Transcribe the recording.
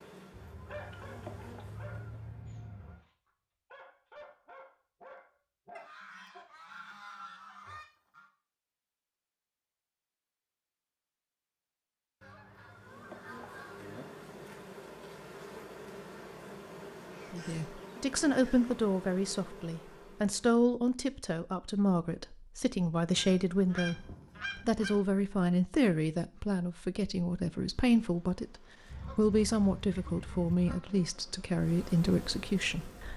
Dixon opened the door very softly and stole on tiptoe up to Margaret, sitting by the shaded window. That is all very fine in theory, that plan of forgetting whatever is painful, but it will be somewhat difficult for me at least to carry it into execution.